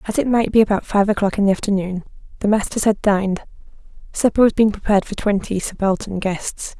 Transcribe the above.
As it might be about 5 o'clock in the afternoon, the masters had dined. Supper was being prepared for 20 subaltern guests.